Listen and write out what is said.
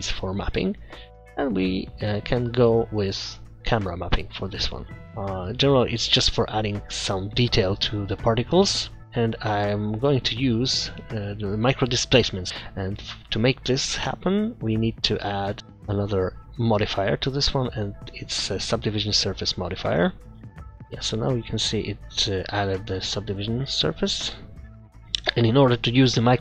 for mapping, and we can go with camera mapping for this one. Generally it's just for adding some detail to the particles, and I'm going to use the micro displacements, and to make this happen we need to add another modifier to this one, and it's a subdivision surface modifier. Yeah, so now you can see it added the subdivision surface, and in order to use the micro